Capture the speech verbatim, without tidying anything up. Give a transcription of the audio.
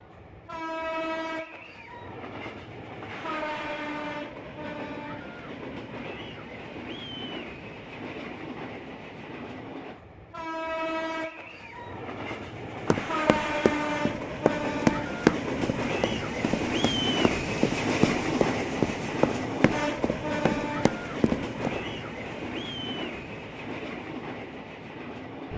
(no speech)